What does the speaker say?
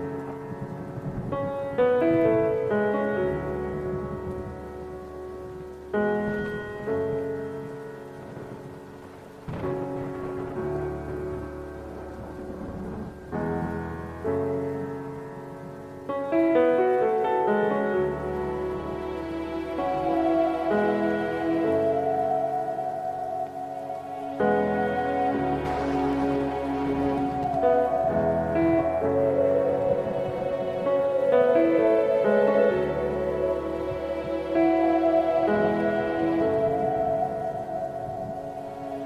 (no speech)